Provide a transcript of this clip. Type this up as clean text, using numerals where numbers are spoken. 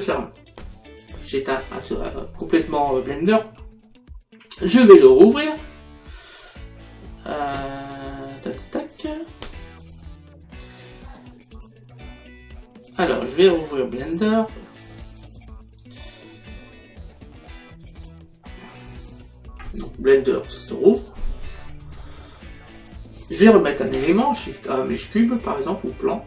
ferme. J'éteins complètement Blender. Je vais le rouvrir. Tac. Alors, je vais rouvrir Blender. Donc, Blender se rouvre. Je vais remettre un élément, Shift A, Mesh Cube par exemple, ou plan.